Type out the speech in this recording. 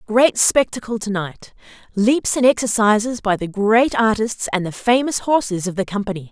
Great spectacle tonight. Leaps and exercises by the great artists and the famous horses of the company.